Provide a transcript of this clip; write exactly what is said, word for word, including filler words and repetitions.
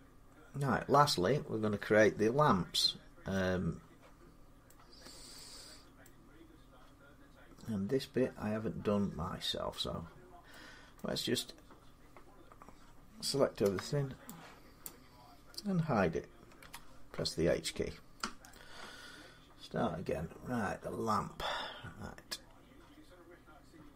Right, lastly, we're going to create the lamps. Um, and this bit I haven't done myself, so let's just select everything and hide it. Press the H key. Start again. Right, the lamp. Right.